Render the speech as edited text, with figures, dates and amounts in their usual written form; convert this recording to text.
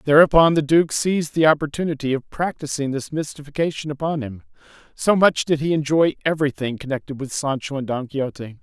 Thereupon the Duke seized the opportunity of practicing this mystification upon him. So much did he enjoy everything connected with Sancho and Don Quixote.